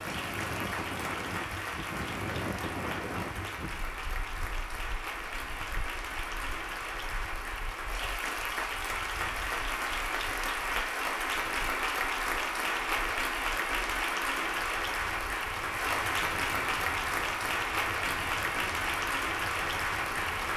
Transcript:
(no speech)